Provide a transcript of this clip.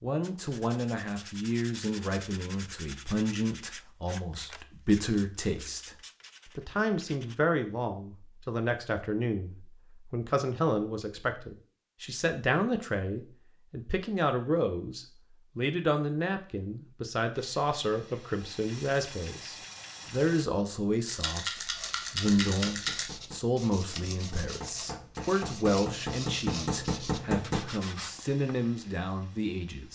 1 to 1.5 years in ripening to a pungent, almost bitter taste. The time seemed very long till the next afternoon, when Cousin Helen was expected. She set down the tray, and picking out a rose, laid it on the napkin beside the saucer of crimson raspberries. There is also a soft Vendôme, sold mostly in Paris. Words Welsh and cheese have become synonyms down the ages.